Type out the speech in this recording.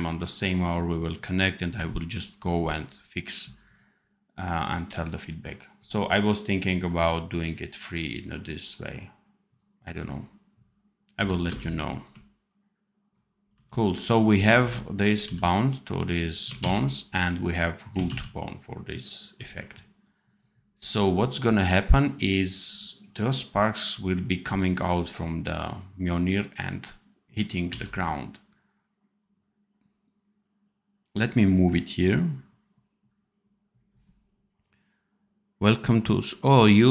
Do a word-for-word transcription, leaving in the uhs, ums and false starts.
on the same hour we will connect, and I will just go and fix uh, and tell the feedback. So I was thinking about doing it free in this way. I don't know. I will let you know. Cool. So we have this bound to these bonds, and we have root bond for this effect. So what's gonna happen is those sparks will be coming out from the Mjolnir and hitting the ground. Let me move it here. Welcome to, oh, you